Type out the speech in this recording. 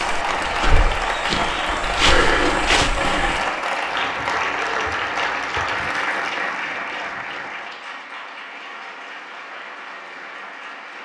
(no speech)